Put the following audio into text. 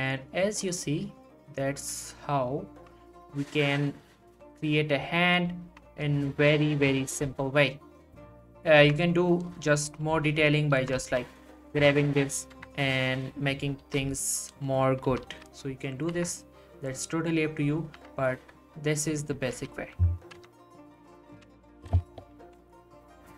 And as you see, that's how we can create a hand in very simple way. You can do just more detailing by just like grabbing this and making things more good. So you can do this, that's totally up to you, but this is the basic way.